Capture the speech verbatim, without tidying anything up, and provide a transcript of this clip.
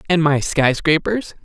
And my skyscrapers?